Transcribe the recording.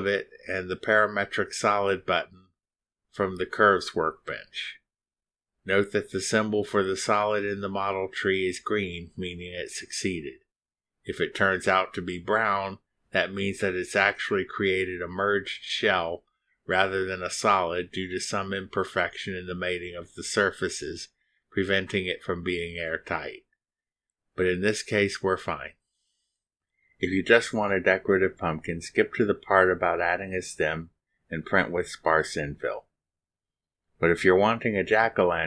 it and the parametric solid button from the curves workbench. Note that the symbol for the solid in the model tree is green, meaning it succeeded. If it turns out to be brown, that means that it's actually created a merged shell rather than a solid due to some imperfection in the mating of the surfaces, preventing it from being airtight. But in this case, we're fine. If you just want a decorative pumpkin, skip to the part about adding a stem and print with sparse infill. But if you're wanting a jack-o'-lantern,